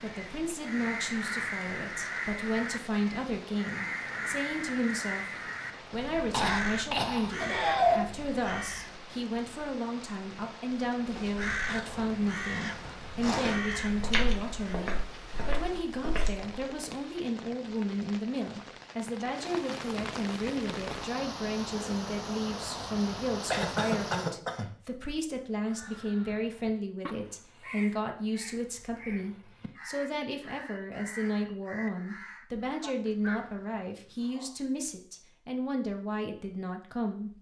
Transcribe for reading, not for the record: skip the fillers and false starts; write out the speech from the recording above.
But the prince did not choose to follow it, but went to find other game, saying to himself, "When I return, I shall find you." After thus, he went for a long time up and down the hill, but found nothing, and then returned to the water mill. But when he got there was only an old woman in the mill, as the badger would collect and bring with it dried branches and dead leaves from the hills for firewood. The priest at last became very friendly with it, and got used to its company, so that if ever, as the night wore on, the badger did not arrive, he used to miss it, and wonder why it did not come.